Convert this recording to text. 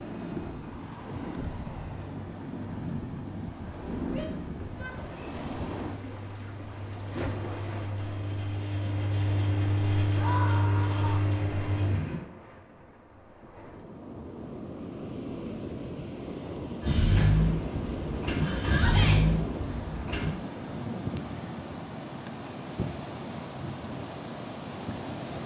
(no speech)